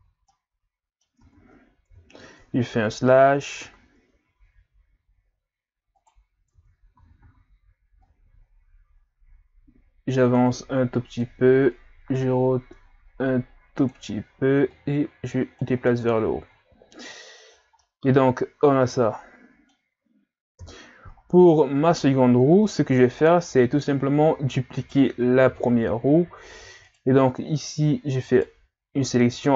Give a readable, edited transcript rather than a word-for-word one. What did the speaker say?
il fait un slash, j'avance un tout petit peu, je rote un tout petit peu et je déplace vers le haut. Et donc on a ça. Pour ma seconde roue, ce que je vais faire, c'est tout simplement dupliquer la première roue. Et donc ici, j'ai fait une sélection